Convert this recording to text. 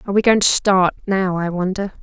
Are we going to start now, I wonder?